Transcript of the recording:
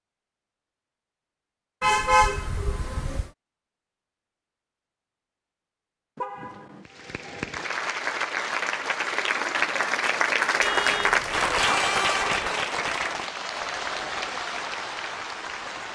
(no speech)